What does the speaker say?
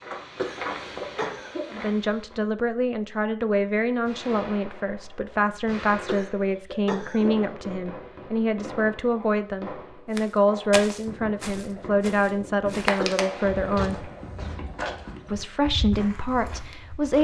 then jumped deliberately and trotted away very nonchalantly at first, but faster and faster as the waves came creaming up to him, and he had to swerve to avoid them, and the gulls rose in front of him and floated out and settled again a little further on. Was freshened in part, was